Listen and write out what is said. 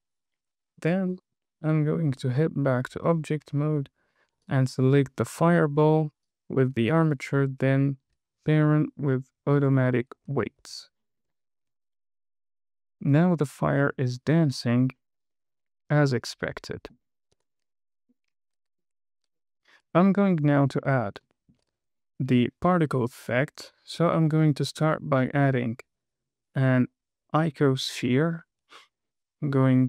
Then I'm going to hit back to object mode and select the fireball with the armature, then parent with automatic weights. Now the fire is dancing as expected. I'm going now to add the particle effect, so I'm going to start by adding an icosphere. I'm going